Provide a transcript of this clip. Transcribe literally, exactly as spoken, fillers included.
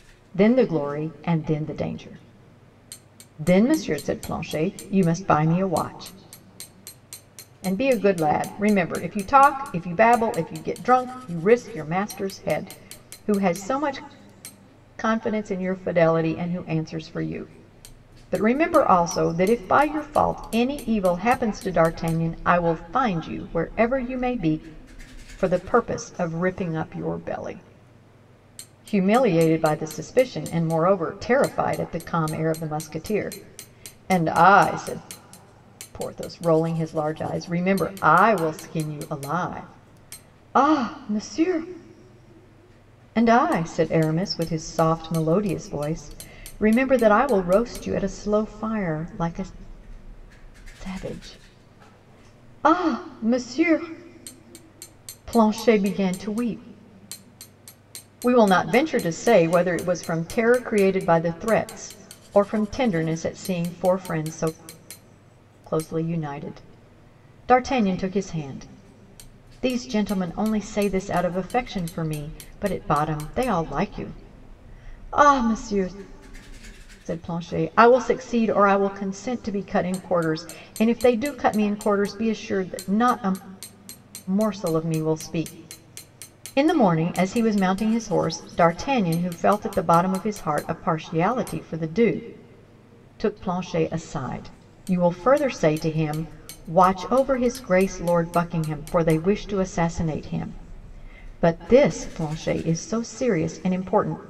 then the glory, and then the danger. Then, monsieur, said Planchet, you must buy me a watch. And be a good lad. Remember, if you talk, if you babble, if you get drunk, you risk your master's head, who has so much confidence in your fidelity and who answers for you. But remember also that if by your fault any evil happens to D'Artagnan, I will find you wherever you may be for the purpose of ripping up your belly. Humiliated by the suspicion, and moreover terrified at the calm air of the Musketeer. And I, said Porthos, rolling his large eyes, remember, I will skin you alive. Ah, monsieur! And I, said Aramis, with his soft, melodious voice, remember that I will roast you at a slow fire like a savage. Ah, monsieur! Planchet began to weep. We will not venture to say whether it was from terror created by the threats, or from tenderness at seeing four friends so closely united. D'Artagnan took his hand. These gentlemen only say this out of affection for me, but at bottom they all like you. Ah, monsieur, said Planchet, I will succeed or I will consent to be cut in quarters, and if they do cut me in quarters, be assured that not a morsel of me will speak. In the morning, as he was mounting his horse, D'Artagnan, who felt at the bottom of his heart a partiality for the Duke, took Planchet aside. You will further say to him, watch over his Grace Lord Buckingham, for they wish to assassinate him. But this, Planchet, is so serious and important